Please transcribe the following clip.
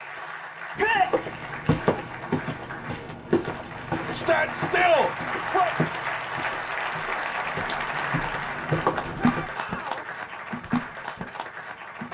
Good! Stand still! What?